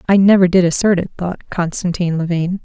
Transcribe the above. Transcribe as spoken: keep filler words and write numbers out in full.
I never did assert it, thought Constantine Lavaine.